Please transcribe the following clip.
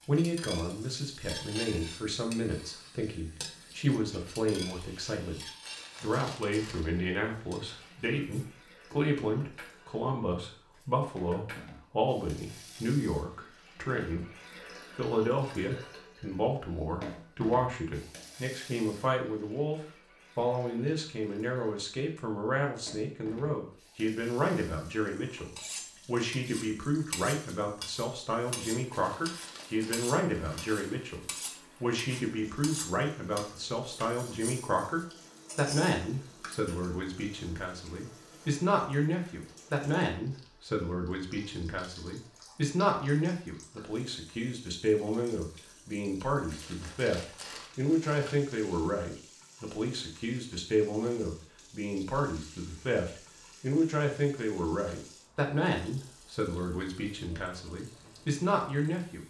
When he had gone, Mrs. Pitt remained for some minutes, thinking. She was aflame with excitement. The route lay through Indianapolis, Dayton, Cleveland, Columbus, Buffalo, Albany, New York, Trenton, Philadelphia, and Baltimore to Washington. Next came a fight with a wolf. Following this came a narrow escape from a rattlesnake in the road. She had been right about Jerry Mitchell. Was she to be proved right about the self-styled Jimmy Crocker? She had been right about Jerry Mitchell. Was she to be proved right about the self-styled Jimmy Crocker? That man, said Lord Wisbeach impassively, is not your nephew. That man, said Lord Wisbeach impassively, is not your nephew. The police accused the stablemen of being parties to the theft, in which I think they were right. The police accused the stablemen of being parties to the theft, in which I think they were right. That man, said Lord Wisbeach impassively, is not your nephew.